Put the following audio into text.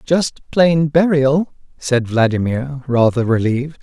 "Just plain burial," said Vladimir, rather relieved.